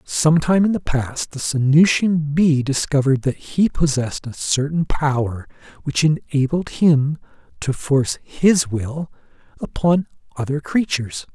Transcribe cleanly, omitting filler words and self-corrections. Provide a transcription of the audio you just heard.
Sometime in the past, the Sanusian bee discovered that he possessed a certain power which enabled him to force his will upon other creatures.